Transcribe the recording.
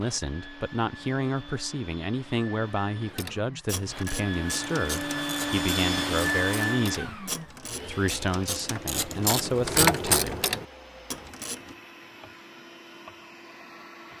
listened, but not hearing or perceiving anything whereby he could judge that his companion stirred, he began to grow very uneasy. Threw stones a second, and also a third time.